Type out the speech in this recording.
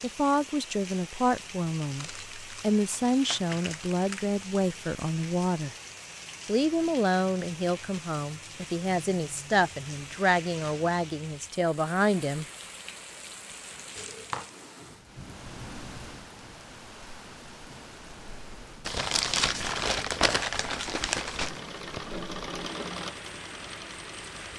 The fog was driven apart for a moment, and the sun shone a blood-red wafer on the water. Leave him alone and he'll come home, if he has any stuff in him dragging or wagging his tail behind him.